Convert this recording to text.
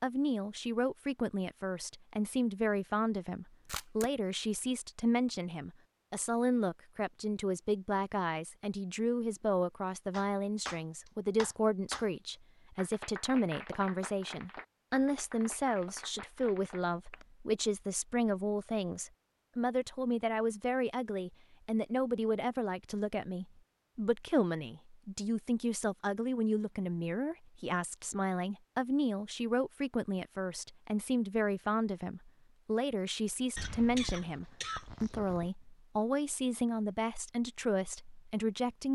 Of Neil she wrote frequently at first, and seemed very fond of him. Later she ceased to mention him. A sullen look crept into his big black eyes, and he drew his bow across the violin strings with a discordant screech, as if to terminate the conversation. Unless themselves should fill with love, which is the spring of all things. Mother told me that I was very ugly, and that nobody would ever like to look at me. But Kilmeny, do you think yourself ugly when you look in a mirror? He asked, smiling. Of Neil she wrote frequently at first, and seemed very fond of him. Later she ceased to mention him, thoroughly, always seizing on the best and truest, and rejecting